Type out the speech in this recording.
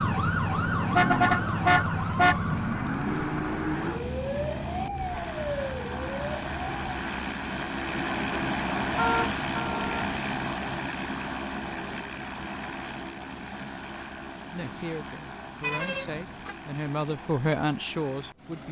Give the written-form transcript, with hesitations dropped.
No fear of him. Her own sake, and her mother for her Aunt Shaw's, would be